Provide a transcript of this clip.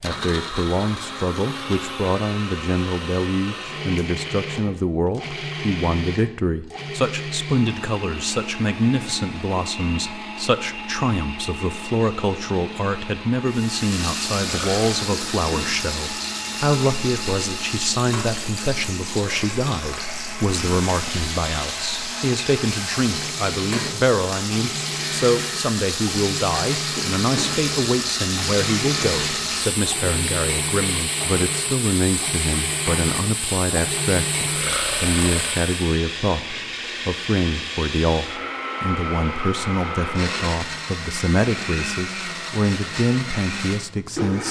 After a prolonged struggle, which brought on the general deluge and the destruction of the world, he won the victory. Such splendid colors, such magnificent blossoms, such triumphs of the floricultural art had never been seen outside the walls of a flower show. How lucky it was that she signed that confession before she died, was the remark made by Alice. He has taken to drink, I believe, Beryl, I mean, so someday he will die, and a nice fate awaits him where he will go, said Miss Berengaria grimly. But it still remains to him but an unapplied abstraction, a mere category of thought, a frame for the all. In the one personal definite thought of the Semitic races, or in the dim pantheistic sense